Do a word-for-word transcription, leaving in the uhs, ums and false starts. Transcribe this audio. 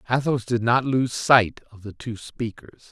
Athos did not lose sight of the two speakers.